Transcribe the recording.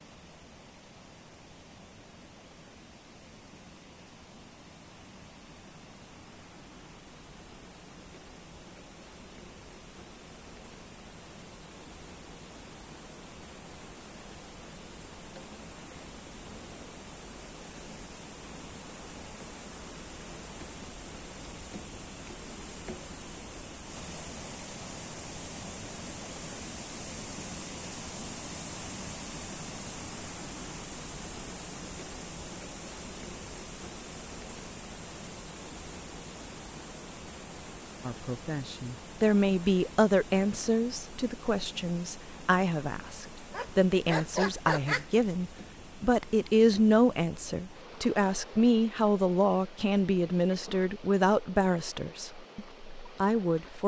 Our profession. There may be other answers to the questions I have asked than the answers I have given, but it is no answer to ask me how the law can be administered without barristers. I would, for